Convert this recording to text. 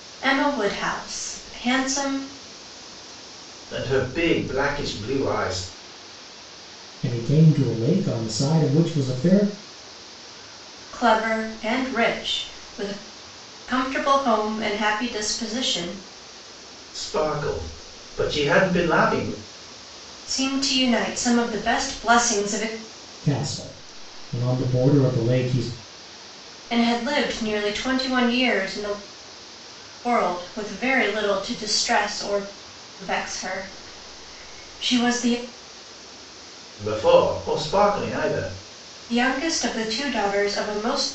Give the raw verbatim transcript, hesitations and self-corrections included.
Emma Woodhouse. Handsome. And her big blackish blue eyes. And he came to a lake on the side of which was a fair. Clever and rich, with a comfortable home and happy disposition. Sparkle, but she hadn't been laughing. Seemed to unite some of the best blessings of a castle, and on the border of the lake he's... and had lived nearly twenty-one years in the world with very little to distress or vex her. She was the... before, or sparkling either. The youngest of the two daughters of a most